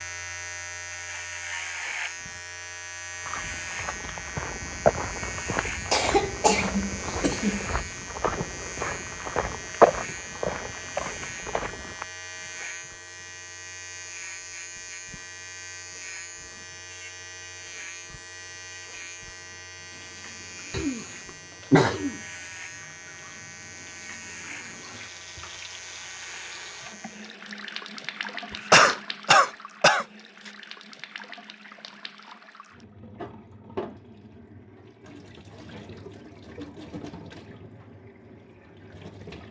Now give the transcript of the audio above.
(no speech)